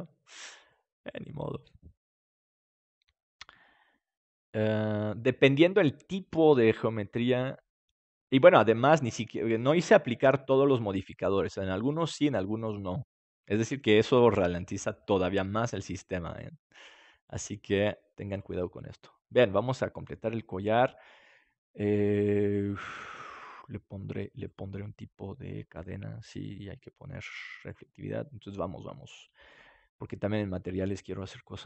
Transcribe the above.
Ni modo. Dependiendo el tipo de geometría. Y bueno, además, ni siquiera no hice aplicar todos los modificadores. En algunos sí, en algunos no. Es decir, que eso ralentiza todavía más el sistema. Así que tengan cuidado con esto. Bien, vamos a completar el collar. Le pondré un tipo de cadena. Sí, hay que poner reflectividad. Entonces vamos. Porque también en materiales quiero hacer cosas